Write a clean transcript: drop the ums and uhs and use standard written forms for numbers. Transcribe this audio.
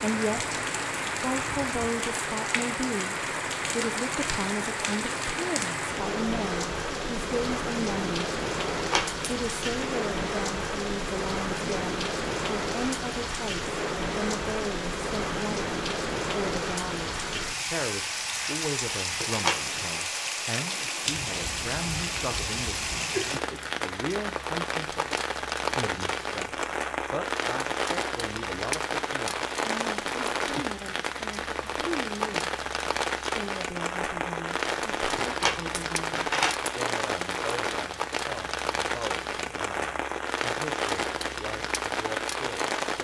And yet, frightful though the spot may be, it is looked upon as a kind of paradise by the man whose days are numbered. It is so rare that it leaves a lion's den or any other place than the Bury of St. Leonard or the Valley. Sarah was always of a grumpy tone, and she had a brand new stocking that a real hunting fox. But I expect we'll need a lot of fixing up.